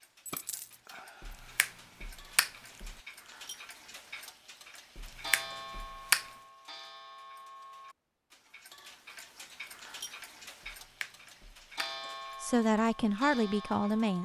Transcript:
So that I can hardly be called a man.